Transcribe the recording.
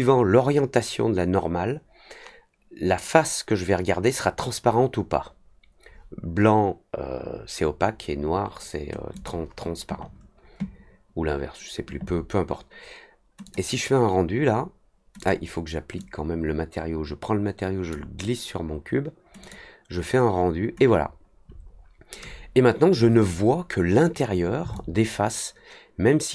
suivant l'orientation de la normale, la face que je vais regarder sera transparente ou pas. Blanc, c'est opaque, et noir, c'est transparent. Ou l'inverse, je sais plus, peu importe. Et si je fais un rendu là, il faut que j'applique quand même le matériau. Je prends le matériau, je le glisse sur mon cube, je fais un rendu, et voilà. Et maintenant, je ne vois que l'intérieur des faces, même si